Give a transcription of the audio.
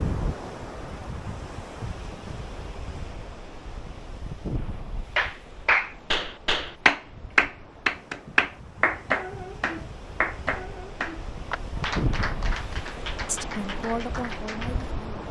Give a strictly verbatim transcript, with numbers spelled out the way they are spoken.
Hold up, hold up.